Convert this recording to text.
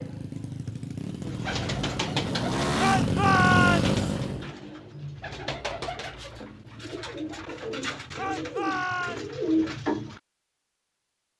Advance!